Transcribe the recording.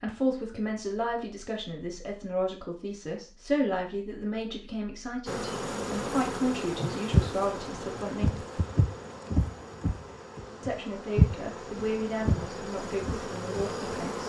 and forthwith commenced a lively discussion of this ethnological thesis, so lively that the Major became excited, and quite contrary to his usual suavity, said bluntly, "With the exception of Baedeker, the wearied animals do not go quicker than the walking pace."